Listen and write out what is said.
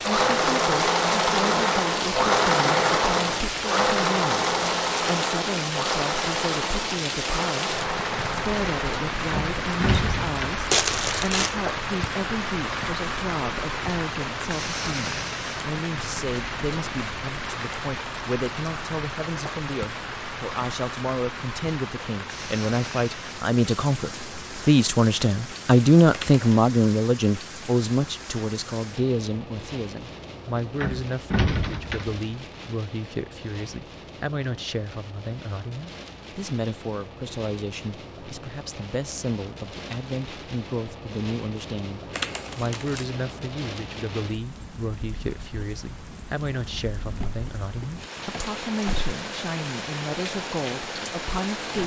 Mr. Harper, before the boat was put down, upon a picture with her hand, and settling herself before the picture of the palace, stared at it with wide ambitious eyes, and her heart whose every beat was a throb of arrogant self-esteem. I mean to say, they must be brought to the point where they cannot tell the heavens from the earth, for I shall tomorrow contend with the king, and when I fight, I mean to conquer. Please to understand, I do not think modern religion owes much to what is called deism or theism. My word is enough for you, creature of the League, roared he furiously. Am I not Sheriff of Nottingham? This metaphor of crystallization is perhaps the best symbol of the advent and growth of the new understanding. My word is enough for you, Richard of the League, roared he furiously. Am I not Sheriff of Nottingham? A proclamation shining in letters of gold upon its gate